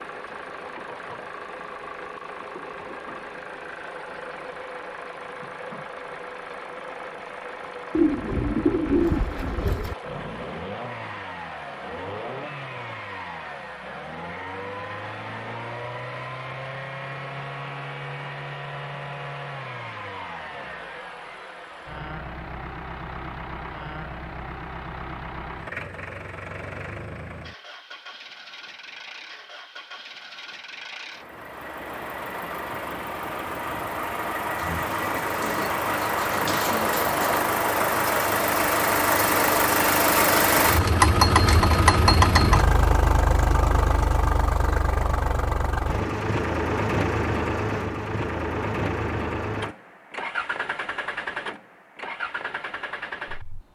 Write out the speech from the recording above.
(no speech)